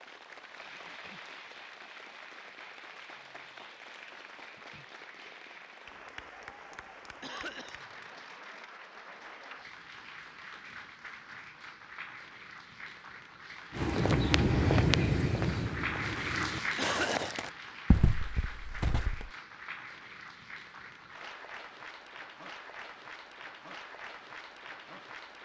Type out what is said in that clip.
(no speech)